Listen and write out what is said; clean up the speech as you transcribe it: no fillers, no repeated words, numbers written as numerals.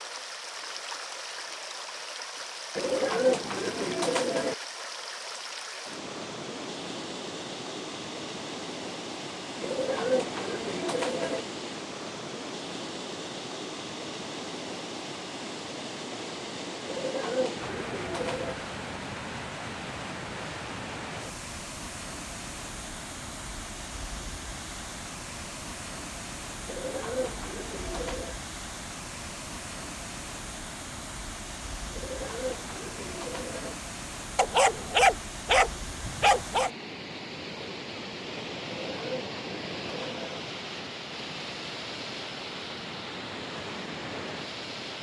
(no speech)